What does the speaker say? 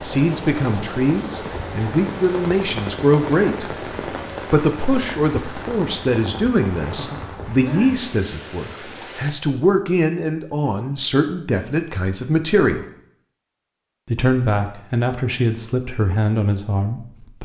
Seeds become trees, and weak little nations grow great. But the push or the force that is doing this, the yeast as it were, has to work in and on certain definite kinds of material. They turned back, and after she had slipped her hand on his arm,